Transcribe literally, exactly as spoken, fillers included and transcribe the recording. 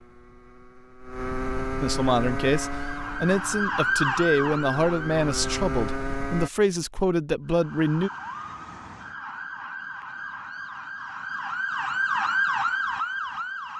This a modern case, an incident of today when the heart of man is troubled, and the phrase is quoted that blood renews.